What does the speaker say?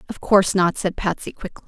"Of course not," said Patsy quickly.